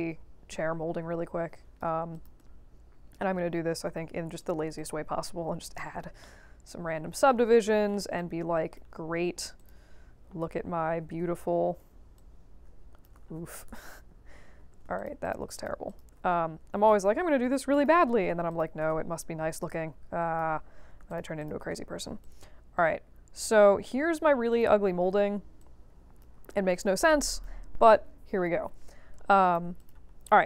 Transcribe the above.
chair molding really quick. And I'm going to do this, I think, in just the laziest way possible and just add some random subdivisions and be like, great, look at my beautiful, oof. All right, that looks terrible. I'm always like, I'm going to do this really badly. And then I'm like, no, it must be nice looking. And I turn into a crazy person. All right, so here's my really ugly molding. It makes no sense, but here we go. All right,